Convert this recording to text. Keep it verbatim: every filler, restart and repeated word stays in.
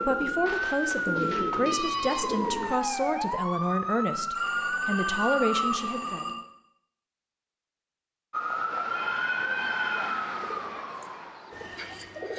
But before the close of the week, Grace was destined to cross swords with Eleanor and Ernest, and the toleration she had fed.